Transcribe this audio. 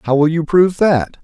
How will you prove that?